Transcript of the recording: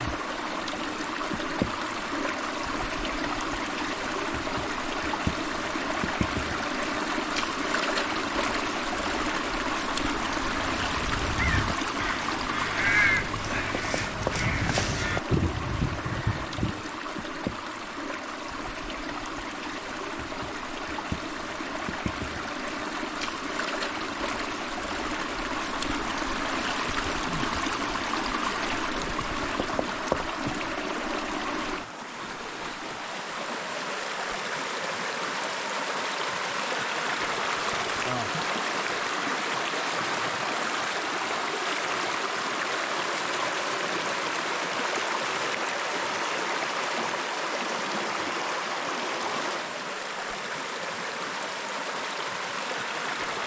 (no speech)